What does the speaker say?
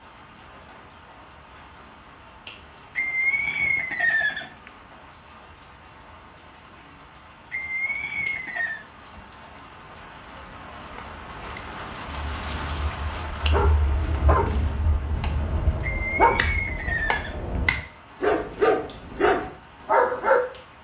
(no speech)